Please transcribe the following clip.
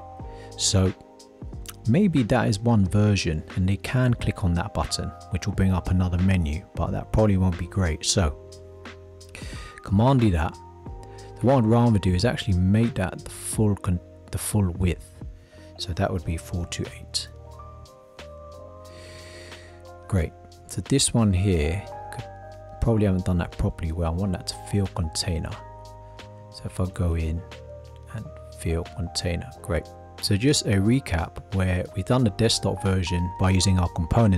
So maybe that is one version and they can click on that button, which will bring up another menu, but that probably won't be great. So Command D that. What I'd rather do is actually make that the full width. So that would be 428. Great. So this one here, probably haven't done that properly well. I want that to field container. So if I go in and field container, great. So just a recap where we've done the desktop version by using our component